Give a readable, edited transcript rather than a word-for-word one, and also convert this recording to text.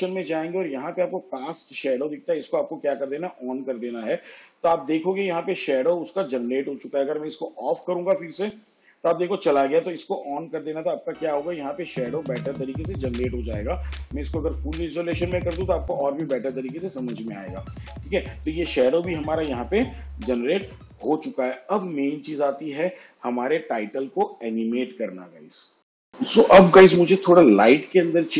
में जाएंगे और यहाँ पे आपको कास्ट शेडो दिखता है, इसको आपको क्या कर देना, ऑन कर देना है। तो आप देखोगे यहाँ पे शेडो उसका जनरेट हो चुका है। अगर मैं इसको ऑफ करूंगा फिर से तो आप देखो चला गया। तो इसको ऑन कर देना, तो आपका क्या होगा, यहाँ पे शेडो बेटर तरीके से जनरेट हो जाएगा। मैं इसको अगर फुल रिजोल्यूशन में कर दूं तो आपको और भी बेटर तरीके से समझ में आएगा। ठीक है, तो ये शेडो भी हमारा यहाँ पे जनरेट हो चुका है। अब मेन चीज आती है हमारे टाइटल को एनिमेट करना गाइस। सो अब गाइस मुझे थोड़ा लाइट के अंदर